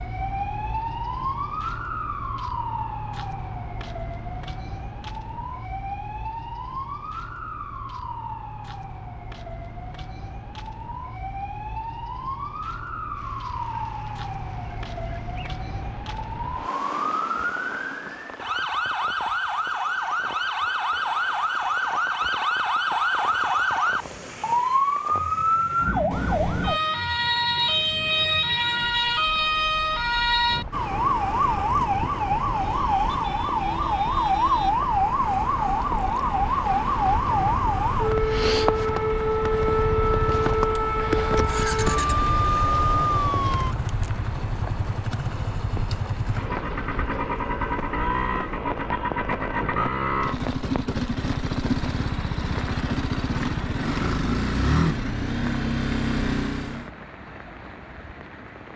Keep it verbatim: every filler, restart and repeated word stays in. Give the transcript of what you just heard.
(no speech)